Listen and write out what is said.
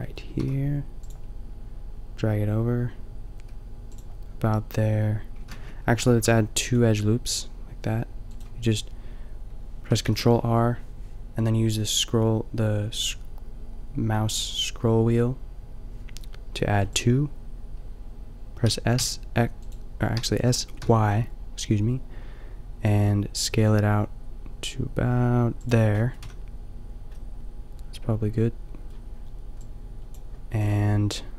right here, drag it over about there. Actually, let's add 2 edge loops like that. You just press Control R and then use the mouse scroll wheel to add 2. Press SY, excuse me, and scale it out to about there. That's probably good. And